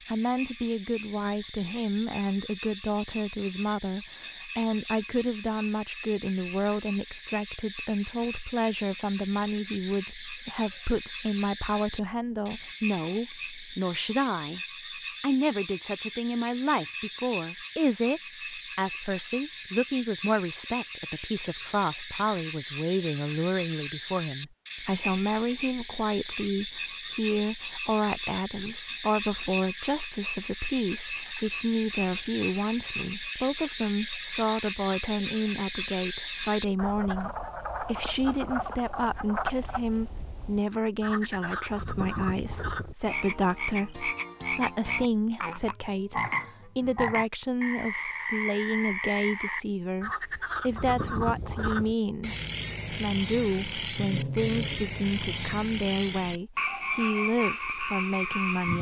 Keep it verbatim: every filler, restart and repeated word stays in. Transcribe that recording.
I meant to be a good wife to him and a good daughter to his mother, and I could have done much good in the world and extracted untold pleasure from the money he would have put in my power to handle. No, nor should I. I never did such a thing in my life before. Is it? Asked Percy, looking with more respect at the piece of cloth Polly was waving alluringly before him. I shall marry him quietly, here or at Adam's, or before Justice of the Peace, if neither of you wants me. Both of them saw the boy turn in at the gate Friday morning. If she didn't step up and kiss him, never again shall I trust my eyes, said the doctor. Not a thing, said Kate, in the direction of slaying a gay deceiver, if that's what you mean. Men do when things begin to come their way. He lived from making money